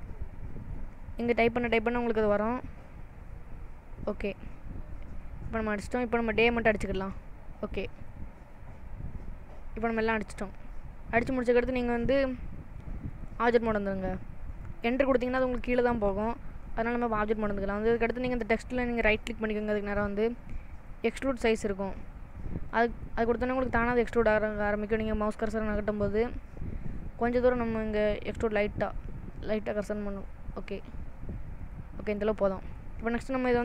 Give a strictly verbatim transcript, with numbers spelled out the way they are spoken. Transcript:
இங்கே டைப் பண்ண டைப் பண்ண உங்களுக்கு அது வரும். ஓகே, இப்போ நம்ம அடிச்சிட்டோம். இப்போ நம்ம டே மட்டும் அடிச்சுக்கலாம். ஓகே, இப்போ நம்ம எல்லாம் அடிச்சிட்டோம். அடித்து முடிச்சதுக்கடுத்து நீங்கள் வந்து ஆப்ஜெக்ட் மோட் வந்துடுங்க. என்ட்ரு கொடுத்தீங்கன்னா அது உங்களுக்கு கீழே தான் போகும். அதனால் நம்ம ஆப்ஜெக்ட் மோட் வந்துக்கலாம். அதுக்கடுத்து நீங்கள் இந்த டெக்ஸ்ட்டில் நீங்கள் ரைட் கிளிக் பண்ணிக்கோங்க. அதுக்கு நேரம் வந்து எக்ஸ்ட்ரூட் சைஸ் இருக்கும். அது அது கொடுத்தோன்னே உங்களுக்கு தானே அது எக்ஸ்ட்ரூட் ஆக ஆரம்பிக்கும். நீங்கள் மவுஸ் கர்சர் நகட்டும் போது கொஞ்சம் தூரம் நம்ம இங்கே எக்ஸ்ட்ரூட் லைட்டாக லைட்டாக கர்சன் பண்ணும். ஓகே ஓகே இந்தளவு போதும். இப்போ நெக்ஸ்ட் நம்ம இதை